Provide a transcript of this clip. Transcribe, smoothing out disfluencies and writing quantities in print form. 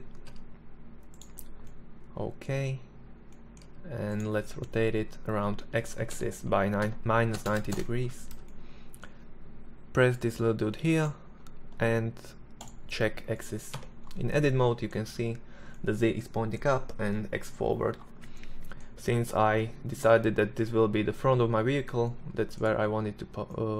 Okay, and let's rotate it around x-axis by minus 90 degrees. Press this little dude here and check axis. In edit mode you can see the Z is pointing up and X forward. Since I decided that this will be the front of my vehicle, that's where I wanted to